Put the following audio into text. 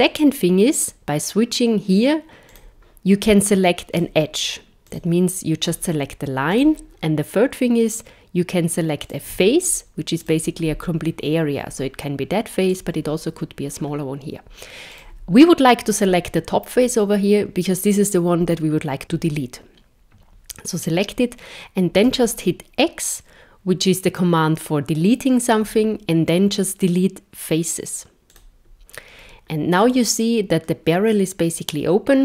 Second thing is, by switching here, you can select an edge. That means you just select a line. And the third thing is, you can select a face, which is basically a complete area. So it can be that face, but it also could be a smaller one here. We would like to select the top face over here because this is the one that we would like to delete. So select it and then just hit X, which is the command for deleting something, and then just delete faces. And now you see that the barrel is basically open.